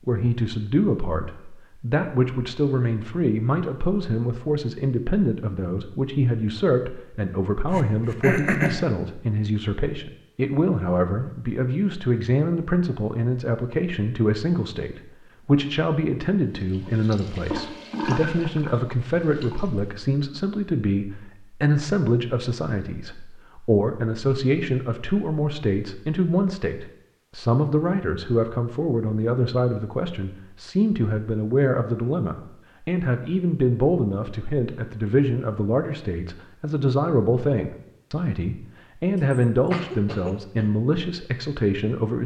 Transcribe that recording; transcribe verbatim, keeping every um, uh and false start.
Were he to subdue a part, that which would still remain free might oppose him with forces independent of those which he had usurped and overpower him before he could be settled in his usurpation. It will, however, be of use to examine the principle in its application to a single state, which shall be attended to in another place. The definition of a confederate republic seems simply to be an assemblage of societies, or an association of two or more states into one state. Some of the writers who have come forward on the other side of the question seem to have been aware of the dilemma, and have even been bold enough to hint at the division of the larger states as a desirable thing, society, and have indulged themselves in malicious exultation over